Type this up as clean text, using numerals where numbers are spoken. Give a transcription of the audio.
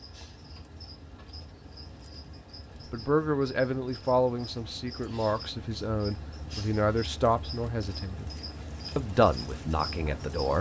But Burger was evidently following some secret marks of his own, for he neither stopped nor hesitated. "I've done with knocking at the door,"